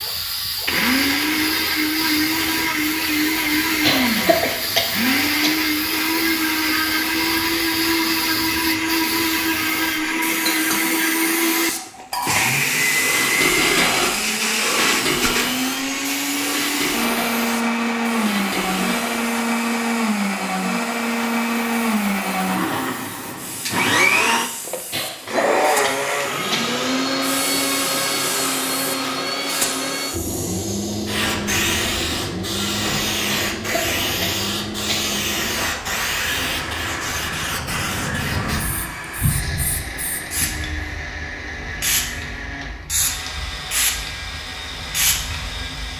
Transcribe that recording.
(no speech)